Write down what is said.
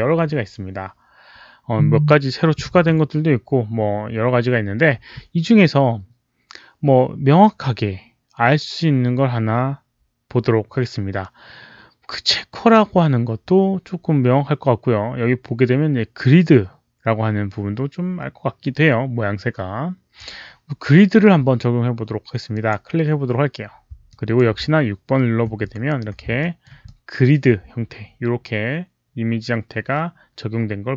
여러 가지가 있습니다. 몇 가지 새로 추가된 것들도 있고 뭐 여러 가지가 있는데, 이 중에서 뭐 명확하게 알 수 있는 걸 하나 보도록 하겠습니다. 그 체커라고 하는 것도 조금 명확할 것 같고요. 여기 보게 되면 그리드라고 하는 부분도 좀 알 것 같기도 해요. 모양새가. 그리드를 한번 적용해 보도록 하겠습니다. 클릭해 보도록 할게요. 그리고 역시나 6번을 눌러보게 되면 이렇게 그리드 형태, 이렇게 이미지 형태가 적용된 걸